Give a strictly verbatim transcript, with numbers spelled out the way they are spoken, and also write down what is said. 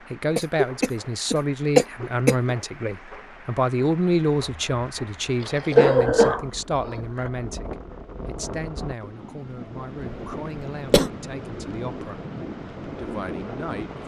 It goes about its business solidly and unromantically, and by the ordinary laws of chance it achieves every now and then something startling and romantic. It stands now in a corner of my room, crying aloud to be taken to the opera. Dividing night